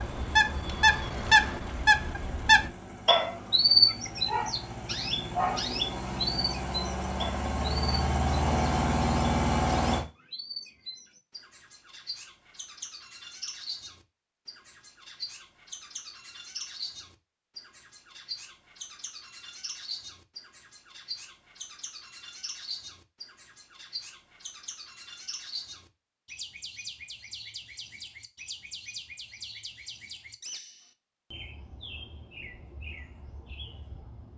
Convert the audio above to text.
(no speech)